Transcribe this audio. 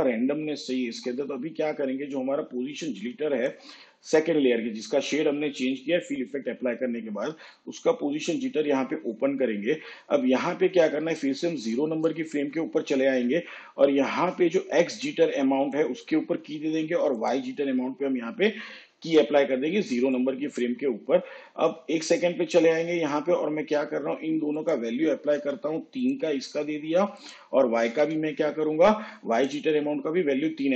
Randomness चाहिए इसके अंदर, तो अभी क्या करेंगे, जो हमारा पोजीशन जिलिटर है सेकेंड लेयर की, जिसका शेड हमने चेंज किया है फील इफेक्ट अप्लाई करने के बाद, उसका पोजीशन जिटर यहाँ पे ओपन करेंगे। अब यहाँ पे क्या करना है, फिर से हम 0 नंबर की फ्रेम के ऊपर चले आएंगे और यहाँ पे जो एक्स जिटर अमाउंट है उसके ऊपर की दे देंगे और वाई जिटर अमाउंट पे हम यहाँ पे की अप्लाई कर देंगे 0 नंबर की फ्रेम के ऊपर। अब 1 सेकंड पे चले आएंगे यहाँ पे और मैं क्या कर रहा हूँ, इन दोनों का वैल्यू अप्लाई करता हूँ, 3 का इसका दे दिया और y का भी मैं क्या करूंगा, y जिटर अमाउंट का भी वैल्यू 3